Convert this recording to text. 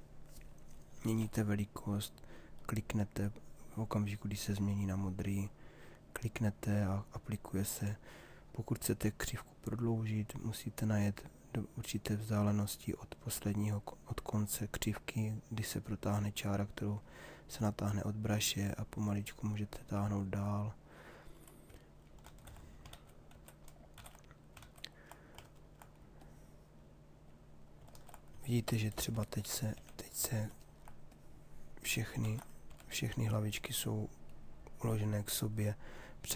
Měníte velikost, kliknete v okamžiku, kdy se změní na modrý, kliknete a aplikuje se. Pokud chcete křivku prodloužit, musíte najet do určité vzdálenosti od konce křivky, kdy se protáhne čára, kterou se natáhne od braše a pomaličku můžete táhnout dál. Vidíte, že třeba teď se všechny hlavičky jsou uložené k sobě.